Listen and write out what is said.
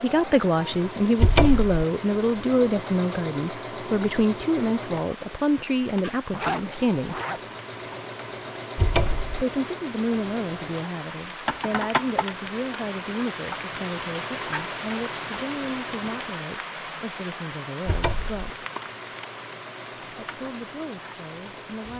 He got the galoshes, and he was soon below in a little duodecimo garden, where between two immense walls a plum tree and an apple tree were standing. They considered the moon alone to be inhabited. They imagined it was the real heart of the universe or planetary system, on which the genuine cosmopolites, or citizens of the world, dwelt. But told the joyous stories, and the